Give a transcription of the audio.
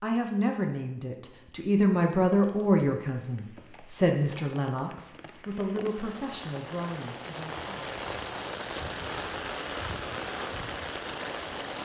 "I have never named it to either my brother or your cousin," said Mr. Lennox, with a little professional dryness about him.